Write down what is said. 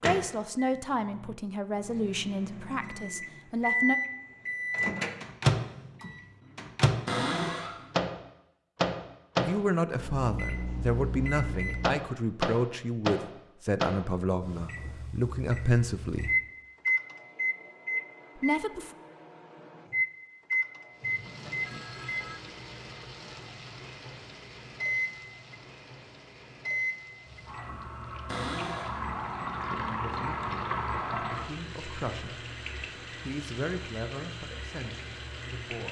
Grace lost no time in putting her resolution into practice and left no... If you were not a father, there would be nothing I could reproach you with, said Anna Pavlovna, looking up pensively. Never before... King of Prussia. He is very clever but eccentric.